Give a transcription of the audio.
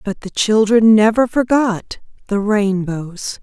But the children never forgot the rainbows.